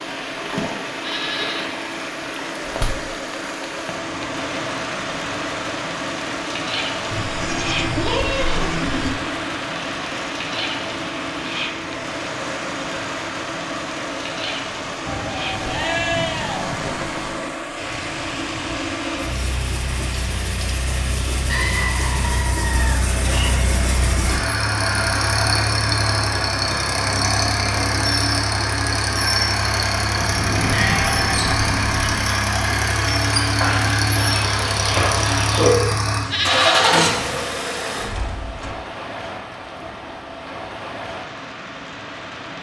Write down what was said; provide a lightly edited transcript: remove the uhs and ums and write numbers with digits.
(no speech)